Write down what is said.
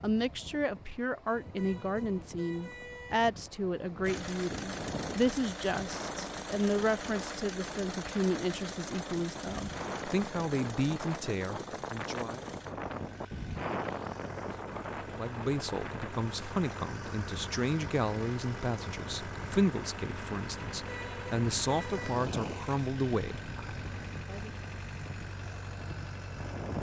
A mixture of pure art in a garden scene adds to it a great beauty. This is just, and the reference to the sense of human interest is equally so. Think how they beat and tear and dry like basalt becomes honeycombed into strange galleries and passages, Fingal's Cave for instance, and the softer parts are crumbled away.